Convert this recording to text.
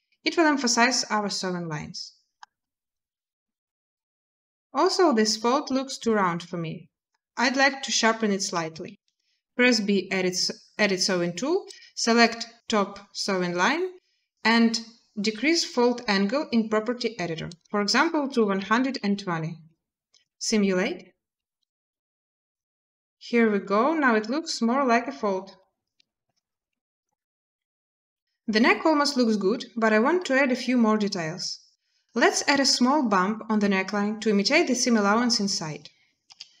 It will emphasize our 7 lines. Also, this font looks too round for me. I'd like to sharpen it slightly. Press B, Edit Sewing tool, select top sewing line, and decrease fold angle in Property Editor, for example to 120. Simulate. Here we go, now it looks more like a fold. The neck almost looks good, but I want to add a few more details. Let's add a small bump on the neckline to imitate the seam allowance inside.